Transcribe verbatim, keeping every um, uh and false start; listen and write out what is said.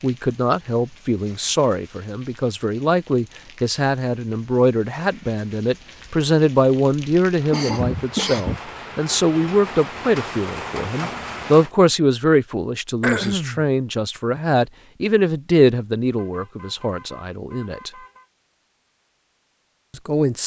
we could not help feeling sorry for him, because very likely his hat had an embroidered hatband in it, presented by one dearer to him than life itself, and so we worked up quite a feeling for him, though of course he was very foolish to lose his train just for a hat, even if it did have the needlework of his heart's idol in it. Go inside.